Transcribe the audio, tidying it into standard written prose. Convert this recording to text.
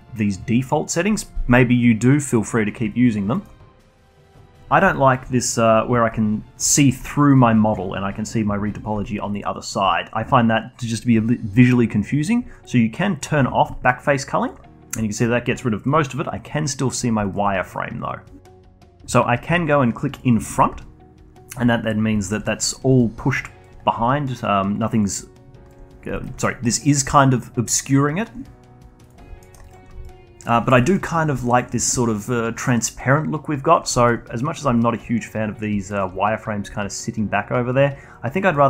these default settings. Maybe you do, feel free to keep using them. I don't like this where I can see through my model and I can see my retopology on the other side. I find that to just be a bit visually confusing. So you can turn off backface culling, and you can see that gets rid of most of it. I can still see my wireframe though. So I can go and click in front, and that then means that that's all pushed behind. Nothing's... sorry, this is kind of obscuring it. But I do kind of like this sort of transparent look we've got, so as much as I'm not a huge fan of these wireframes kind of sitting back over there, I think I'd rather